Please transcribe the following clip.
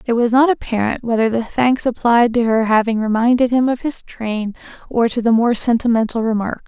It was not apparent whether the thanks applied to her having reminded him of his train or to the more sentimental remark.